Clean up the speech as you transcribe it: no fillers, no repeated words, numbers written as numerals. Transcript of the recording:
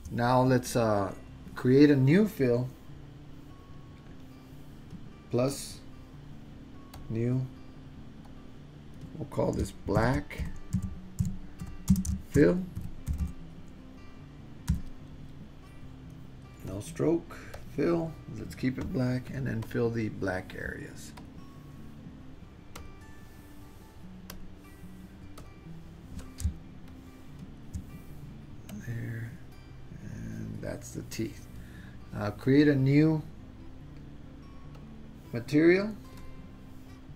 Now let's create a new fill. Plus new. We'll call this black fill. No stroke. Fill. Let's keep it black, and then fill the black areas. There, and that's the teeth. Create a new material.